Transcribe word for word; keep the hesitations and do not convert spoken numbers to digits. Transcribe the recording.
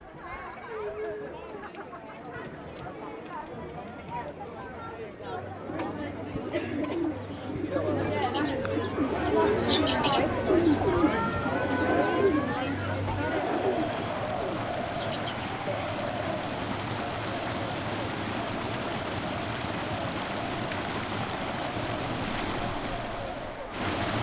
(no speech)